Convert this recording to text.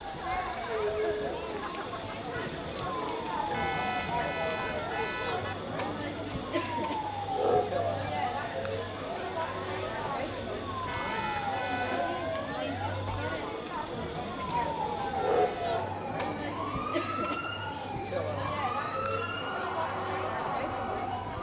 (no speech)